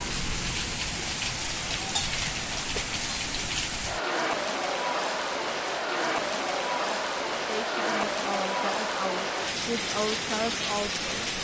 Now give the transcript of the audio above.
Patience, that is our with ourselves also.